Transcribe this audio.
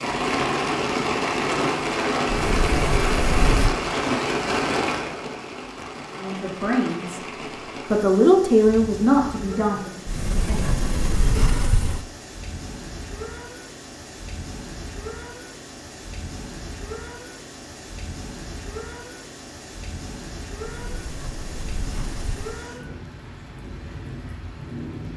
And the brains. But the little tailor was not to be daunted.